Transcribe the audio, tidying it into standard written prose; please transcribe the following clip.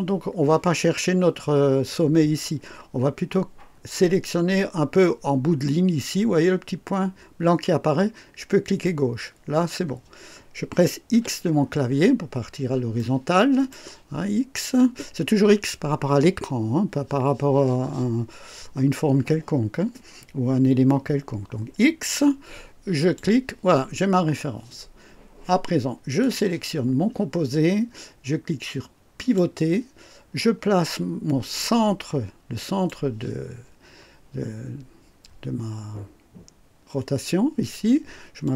Donc on ne va pas chercher notre sommet ici, on va plutôt sélectionner un peu en bout de ligne ici, vous voyez le petit point blanc qui apparaît, je peux cliquer gauche, là c'est bon. Je presse X de mon clavier pour partir à l'horizontale, X, c'est toujours X par rapport à l'écran, hein, pas par rapport à une forme quelconque, hein, ou à un élément quelconque. Donc X, je clique, voilà, j'ai ma référence. À présent, je sélectionne mon composé, je clique sur pivoter, je place mon centre, le centre de ma rotation ici, je